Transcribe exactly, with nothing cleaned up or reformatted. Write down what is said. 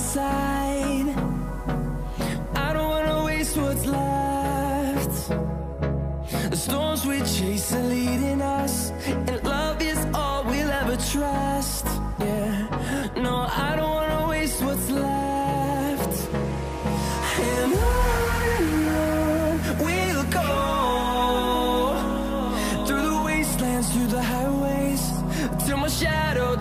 side. I don't wanna waste what's left. The storms we chase are leading us, and love is all we'll ever trust. Yeah, no, I don't wanna waste what's left. And on and on we'll go, through the wastelands, through the highways, till my shadow